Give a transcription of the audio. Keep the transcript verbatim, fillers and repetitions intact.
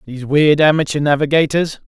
These weird amateur navigators?